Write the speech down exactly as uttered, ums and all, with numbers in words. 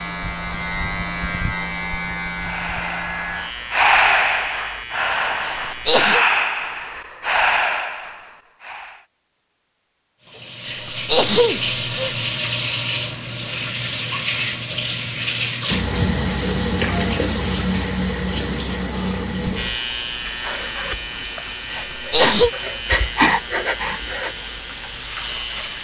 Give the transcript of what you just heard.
(no speech)